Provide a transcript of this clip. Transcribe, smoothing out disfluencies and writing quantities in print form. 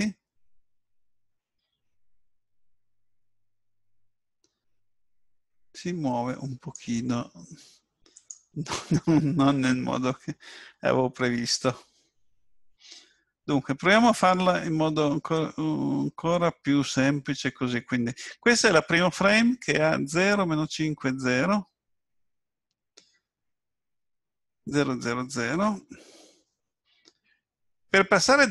Si muove un pochino, non nel modo che avevo previsto. Dunque, proviamo a farla in modo ancora più semplice così. Quindi, questo è il primo frame che ha 0, meno 5, 0, 0, 0, 0. Per passare